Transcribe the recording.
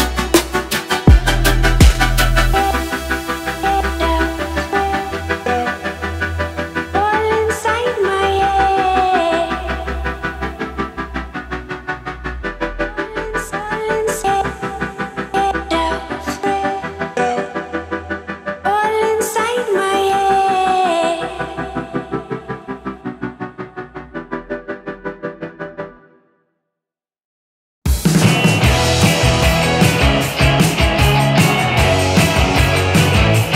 (no speech)